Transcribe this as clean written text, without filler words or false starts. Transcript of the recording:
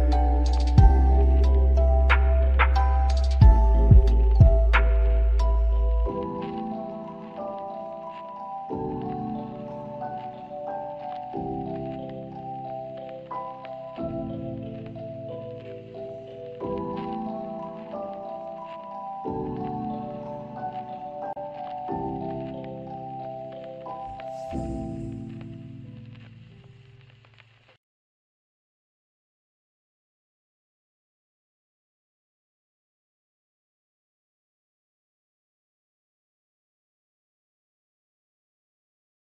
(no speech)